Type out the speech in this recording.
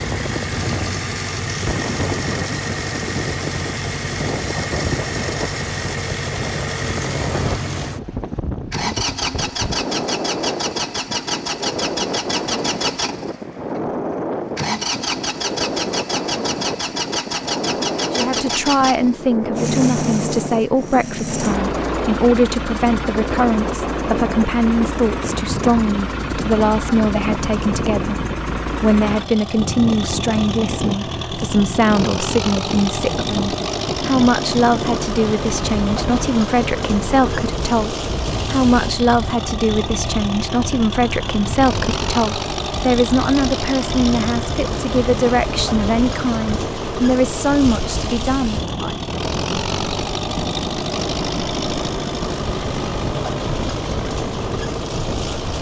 Try and think of little nothings to say all breakfast time in order to prevent the recurrence of her companion's thoughts too strongly to the last meal they had taken together, when there had been a continual strained listening for some sound or signal from the sick room. How much love had to do with this change, not even Frederick himself could have told. How much love had to do with this change, not even Frederick himself could have told. There is not another person in the house fit to give a direction of any kind, and there is so much to be done.